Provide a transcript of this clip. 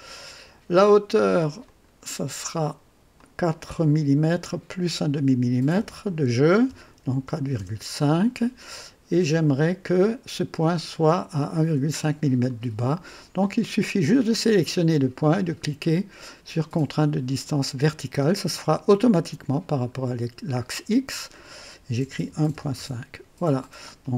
La hauteur, ça sera 4 mm plus un demi-millimètre de jeu, donc 4,5. Et j'aimerais que ce point soit à 1,5 mm du bas. Donc il suffit juste de sélectionner le point et de cliquer sur contrainte de distance verticale. Ça se fera automatiquement par rapport à l'axe X. J'écris 1,5. Voilà.